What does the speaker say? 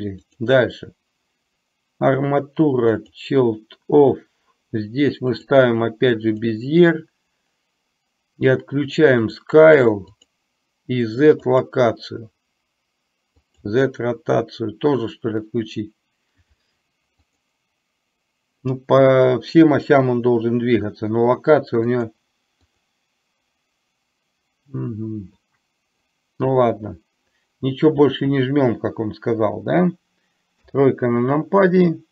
Дальше. Арматура Child Off. Здесь мы ставим опять же Bezier. И отключаем Scale и Z-локацию. Z-ротацию тоже что ли отключить. Ну, по всем осям он должен двигаться. Но локация у него... Ну ладно. Ничего больше не жмем, как он сказал, да? Тройка на нампаде.